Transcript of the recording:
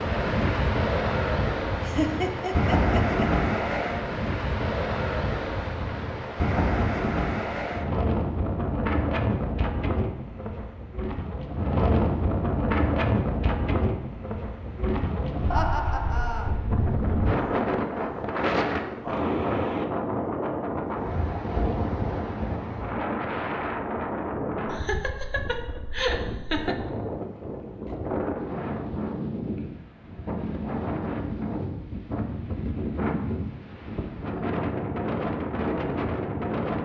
(no speech)